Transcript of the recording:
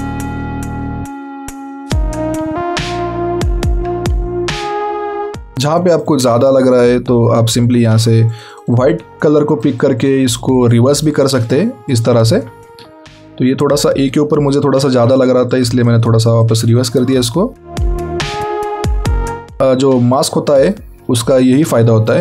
जहाँ पे आपको ज़्यादा लग रहा है तो आप सिंपली यहाँ से वाइट कलर को पिक करके इसको रिवर्स भी कर सकते हैं इस तरह से। तो ये थोड़ा सा ए के ऊपर मुझे थोड़ा सा ज़्यादा लग रहा था, इसलिए मैंने थोड़ा सा वापस रिवर्स कर दिया इसको। जो मास्क होता है उसका यही फ़ायदा होता है।